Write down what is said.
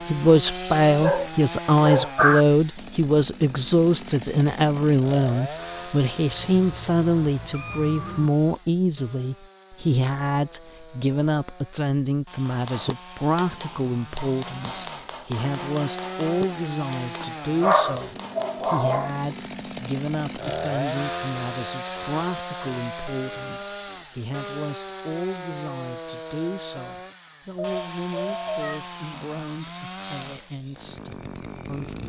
He was pale, his eyes glowed, he was exhausted in every limb, but he seemed suddenly to breathe more easily. He had given up attending to matters of practical importance. He had lost all desire to do so. He had given up attending to matters of practical importance. He had lost all desire to do so. The old woman coughed and groaned at every instant until